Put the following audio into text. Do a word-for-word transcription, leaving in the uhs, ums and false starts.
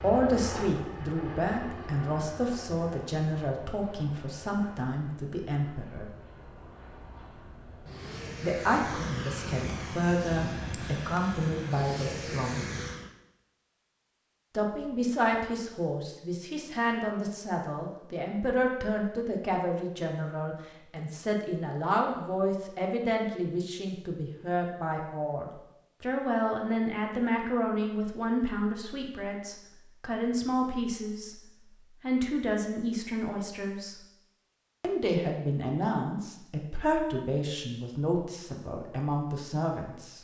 All the three drew back, and Rostov saw the general talking for some time to the Emperor. The icon was carried further, accompanied by the throng. Stopping beside his horse, with his hand on the saddle, the Emperor turned to the cavalry general and said in a loud voice, evidently wishing to be heard by all: "Farewell, and then add the macaroni with one pound of sweetbreads, cut in small pieces, and two dozen Eastern oysters." When they had been announced, a perturbation was noticeable among the servants.